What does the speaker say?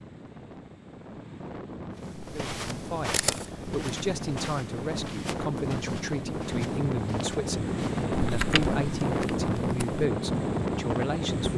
Fire, but was just in time to rescue the confidential treaty between England and Switzerland and the full 18 feet in new boots, which your relations